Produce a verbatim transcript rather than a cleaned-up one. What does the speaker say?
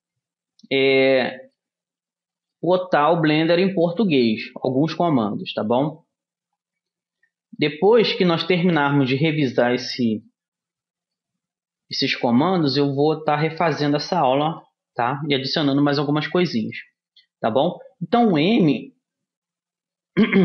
é, botar o Blender em português, alguns comandos, tá bom? Depois que nós terminarmos de revisar esse, esses comandos, eu vou estar refazendo essa aula, tá? E adicionando mais algumas coisinhas, tá bom? Então o M